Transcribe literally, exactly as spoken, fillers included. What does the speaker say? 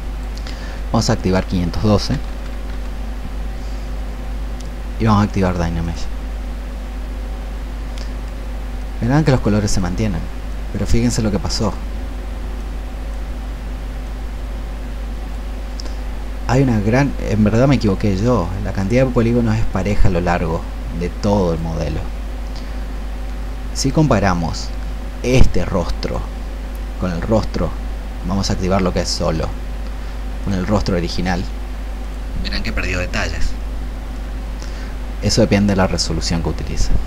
Vamos a activar quinientos doce y vamos a activar Dynamesh. Verán que los colores se mantienen, pero fíjense lo que pasó. Hay una gran... En verdad me equivoqué yo. La cantidad de polígonos es pareja a lo largo de todo el modelo. Si comparamos este rostro con el rostro, vamos a activar lo que es solo, con el rostro original, verán que perdió detalles. Eso depende de la resolución que utilice.